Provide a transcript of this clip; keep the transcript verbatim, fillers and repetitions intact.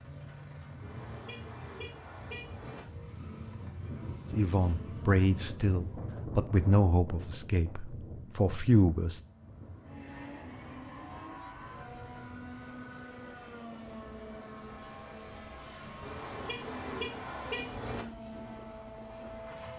Yvonne, brave still, but with no hope of escape, for few were